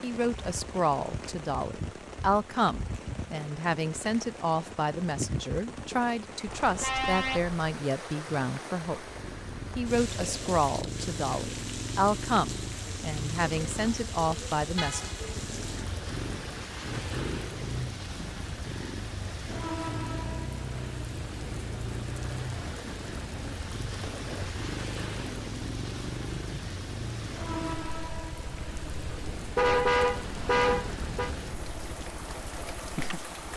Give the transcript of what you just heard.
He wrote a scrawl to Dolly, "I'll come," and having sent it off by the messenger, tried to trust that there might yet be ground for hope. He wrote a scrawl to Dolly, "I'll come," and having sent it off by the messenger,